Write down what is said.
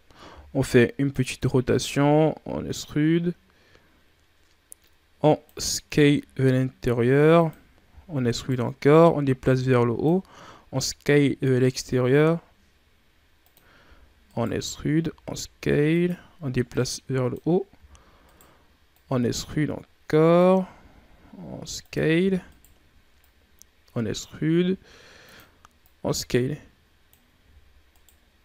On fait une petite rotation en extrude. On scale vers l'intérieur. On extrude encore. On déplace vers le haut. On scale vers l'extérieur. On extrude. On scale. On déplace vers le haut. On extrude encore. On scale. On extrude. On scale.